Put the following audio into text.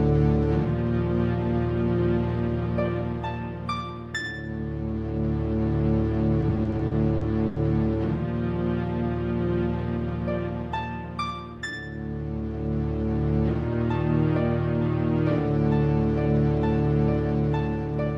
(no speech)